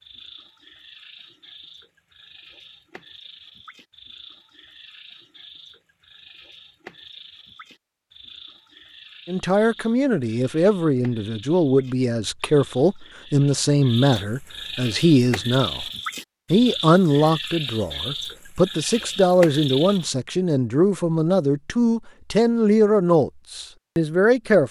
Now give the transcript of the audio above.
Entire community, if every individual would be as careful in the same matter as he is now. He unlocked a drawer, put the $6 into one section, and drew from another 2 10-lira notes. He is very careful